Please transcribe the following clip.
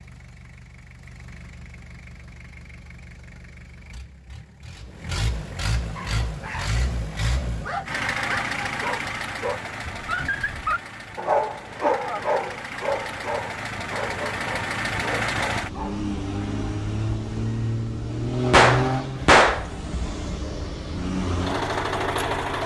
(no speech)